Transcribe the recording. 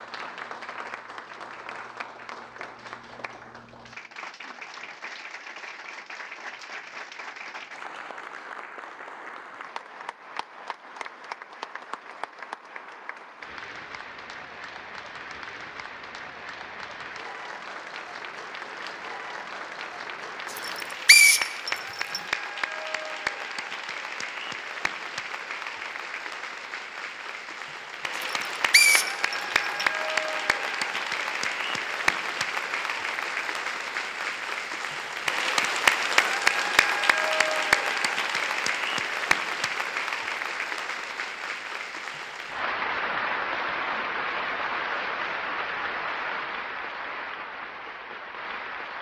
(no speech)